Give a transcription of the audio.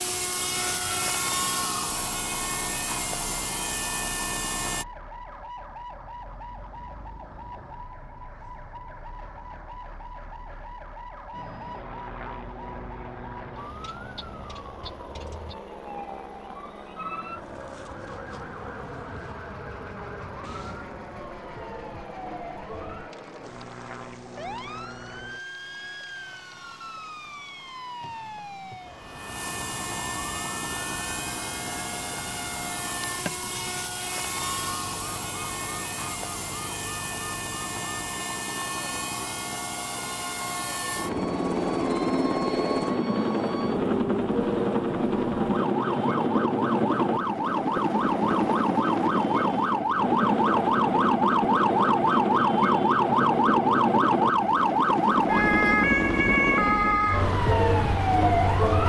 (no speech)